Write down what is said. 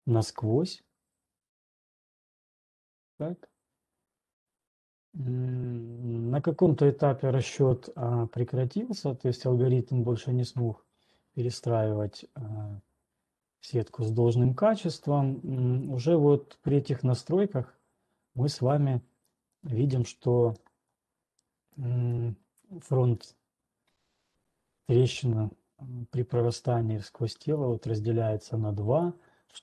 насквозь. Так. На каком-то этапе расчет прекратился, то есть алгоритм больше не смог перестраивать сетку с должным качеством. Уже вот при этих настройках мы с вами видим, что фронт трещина при прорастании сквозь тело вот разделяется на 2,